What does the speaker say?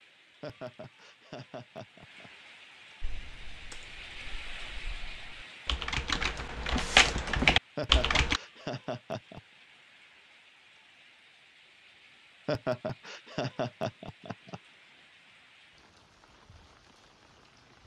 (no speech)